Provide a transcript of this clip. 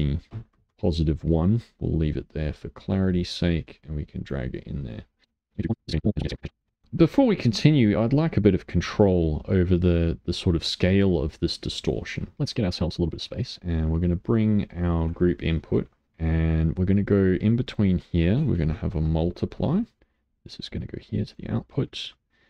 +1. We'll leave it there for clarity's sake, and we can drag it in there. Before we continue, I'd like a bit of control over the sort of scale of this distortion. Let's get ourselves a little bit of space, and we're going to bring our group input, and we're going to go in between here. We're going to have a multiply. This is going to go here to the output.